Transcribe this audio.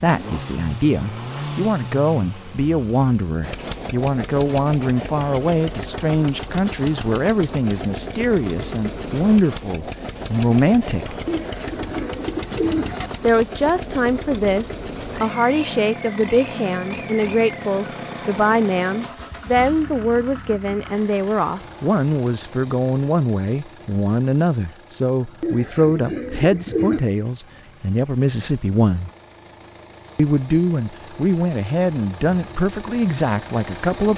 That is the idea. You want to go and be a wanderer. You want to go wandering far away to strange countries where everything is mysterious and wonderful and romantic. There was just time for this, a hearty shake of the big hand and a grateful "Goodbye, ma'am." Then the word was given and they were off. One was for going one way, one another. So we throwed up heads or tails, and the Upper Mississippi won. We would do, and we went ahead and done it perfectly exact like a couple of